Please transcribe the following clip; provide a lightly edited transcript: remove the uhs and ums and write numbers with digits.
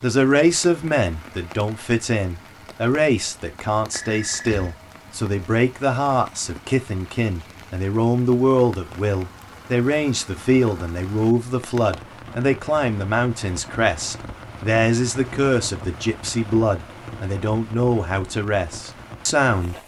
There's a race of men that don't fit in, a race that can't stay still. So they break the hearts of kith and kin, and they roam the world at will. They range the field and they rove the flood, and they climb the mountain's crest. Theirs is the curse of the gypsy blood, and they don't know how to rest. Sound